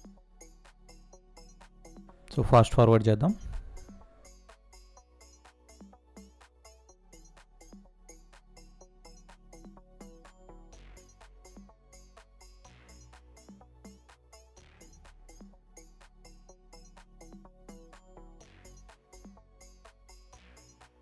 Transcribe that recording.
So fast forward చేద్దాం.